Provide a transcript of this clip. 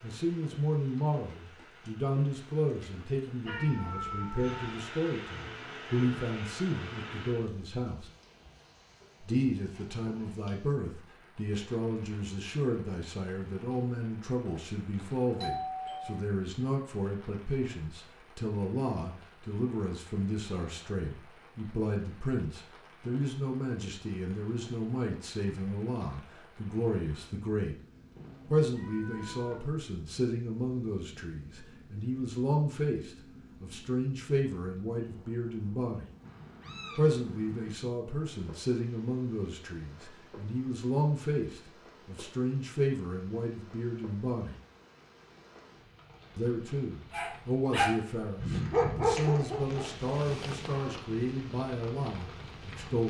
Casilius morning morrowed, he donned his clothes, and taking the Demos, repaired to the storyteller, whom he found seated at the door of his house. Deed, at the time of thy birth, the astrologers assured thy sire that all men troubles should befall thee, so there is naught for it but patience, till Allah deliver us from this our strait. Replied the prince, there is no majesty and there is no might save in Allah, the glorious, the great. Presently they saw a person sitting among those trees, and he was long-faced, of strange favor and white of beard and body. Presently they saw a person sitting among those trees, and he was long-faced, of strange favor and white of beard and body. There too, O Wazir Faris, the sun is but a star of the stars created by Allah, extolled